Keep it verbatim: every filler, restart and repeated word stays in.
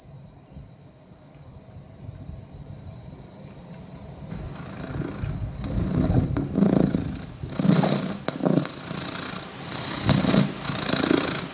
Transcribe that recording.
(no speech)